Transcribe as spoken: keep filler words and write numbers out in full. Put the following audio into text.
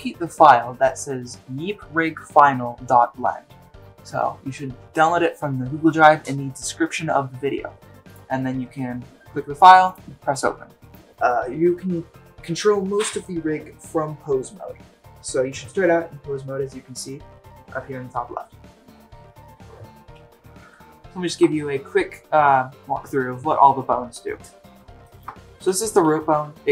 repeat the file that says yeeprig-final.blend. So you should download it from the Google Drive in the description of the video. And then you can click the file, press open. Uh, you can control most of the rig from pose mode. So you should start out in pose mode, as you can see up here in the top left. Let me just give you a quick uh, walkthrough of what all the bones do. So this is the rope bone.